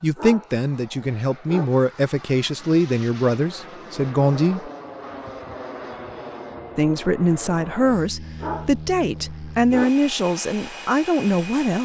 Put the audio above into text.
"You think, then, that you can help me more efficaciously than your brothers?" said Gondy. "Things written inside hers, the date and their initials, and I don't know what else."